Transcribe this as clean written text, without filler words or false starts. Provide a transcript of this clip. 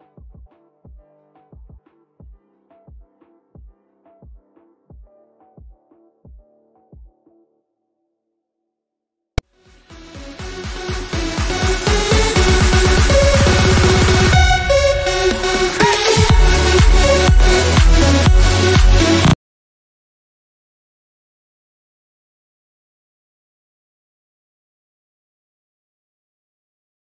(no speech)